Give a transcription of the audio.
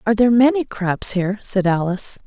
"Are there many crabs here?" said Alice.